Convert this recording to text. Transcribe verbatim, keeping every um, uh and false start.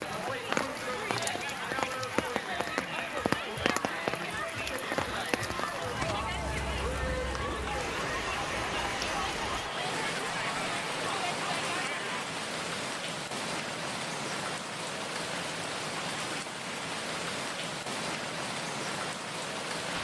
(no speech)